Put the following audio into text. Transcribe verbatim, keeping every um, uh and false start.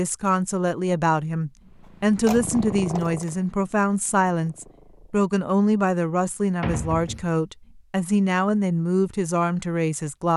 disconsolately about him, and to listen to these noises in profound silence, broken only by the rustling of his large coat, as he now and then moved his arm to raise his glove.